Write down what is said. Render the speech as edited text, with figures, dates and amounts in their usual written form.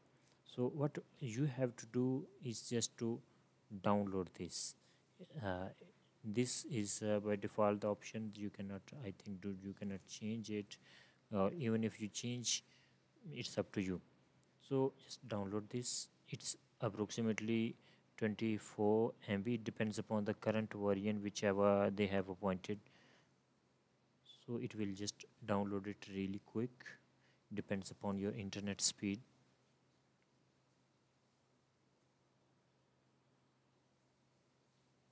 So what you have to do is just to download this. uh, this is by default the option. You cannot, I think, you cannot change it, or even if you change, it's up to you. So just download this. It's approximately 24 MB. It depends upon the current variant whichever they have appointed. So it will just download it really quick, depends upon your internet speed.